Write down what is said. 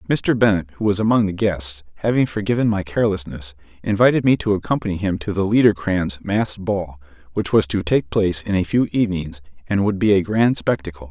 Mr. Bennet, who was among the guests, having forgiven my carelessness, invited me to accompany him to the Liederkranz masked ball, which was to take place in a few evenings, and would be a grand spectacle.